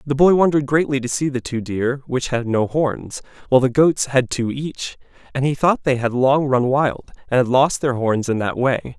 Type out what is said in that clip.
The boy wondered greatly to see the 2 deer, which had no horns, while the goats had 2 each, and he thought they had long run wild, and had lost their horns in that way.